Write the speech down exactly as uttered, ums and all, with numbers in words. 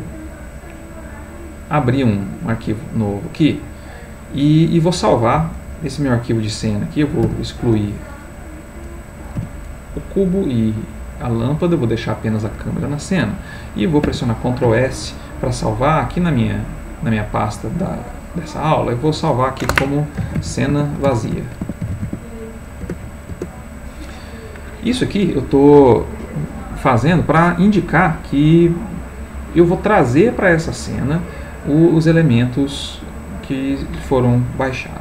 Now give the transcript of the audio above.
abrir um, um arquivo novo aqui e, e vou salvar esse meu arquivo de cena aqui. Eu vou excluir o cubo e a lâmpada, eu vou deixar apenas a câmera na cena e vou pressionar control S para salvar aqui na minha, na minha pasta da, dessa aula. Eu vou salvar aqui como cena vazia. Isso aqui eu estou fazendo para indicar que eu vou trazer para essa cena os elementos que foram baixados.